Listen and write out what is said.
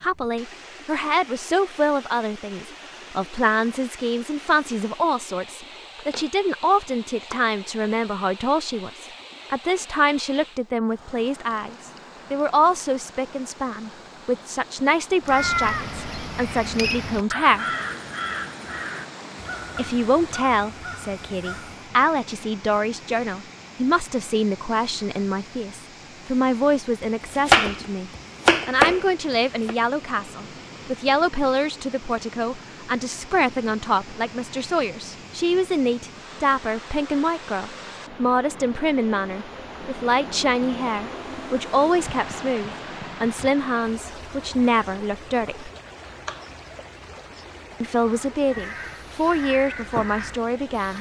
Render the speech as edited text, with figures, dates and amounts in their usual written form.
Happily, her head was so full of other things, of plans and schemes and fancies of all sorts, that she didn't often take time to remember how tall she was. At this time she looked at them with pleased eyes. They were all so spick and span, with such nicely brushed jackets and such neatly combed hair. "If you won't tell," said Katy, "I'll let you see Dorry's journal." He must have seen the question in my face, for my voice was inaccessible to me. "And I'm going to live in a yellow castle, with yellow pillars to the portico and a square thing on top, like Mr. Sawyer's." She was a neat, dapper, pink and white girl, modest and prim in manner, with light, shiny hair, which always kept smooth, and slim hands, which never looked dirty. Phil was a baby, 4 years before my story began.